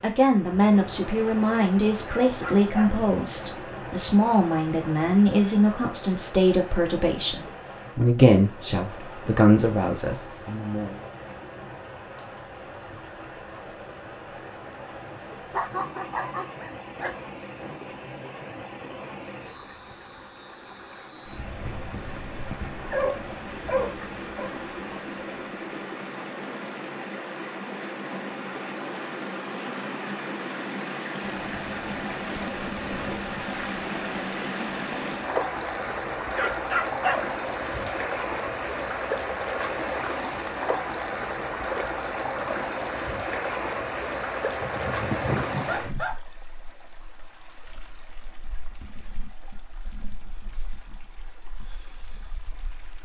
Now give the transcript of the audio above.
Again, the man of superior mind is placidly composed. The small-minded man is in a constant state of perturbation. And again shouts the guns arouse us in the morning.